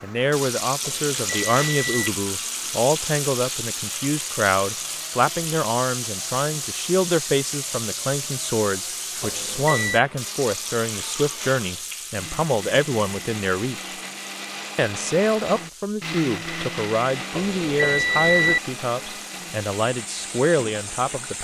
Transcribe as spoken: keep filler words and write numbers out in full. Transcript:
and there were the officers of the army of Oogaboo, all tangled up in a confused crowd, flapping their arms and trying to shield their faces from the clanking swords, which swung back and forth during the swift journey, and pummeled everyone within their reach. And sailed up from the tube, took a ride through the air as high as the treetops, and alighted squarely on top of the